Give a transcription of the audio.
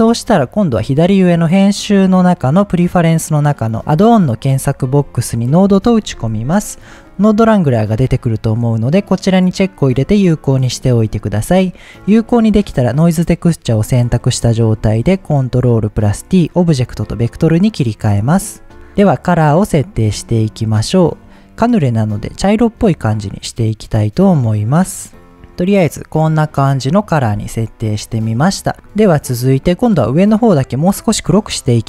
そうしたら今度は左上の編集の中のプリファレンスの中のアドオンの検索ボックスにノードと打ち込みます。ノードラングラーが出てくると思うので、こちらにチェックを入れて有効にしておいてください。有効にできたらノイズテクスチャを選択した状態で Ctrl+T オブジェクトとベクトルに切り替えます。ではカラーを設定していきましょう。カヌレなので茶色っぽい感じにしていきたいと思います。とりあえずこんな感じのカラーに設定してみました。では続いて今度は上の方だけもう少し黒くしていき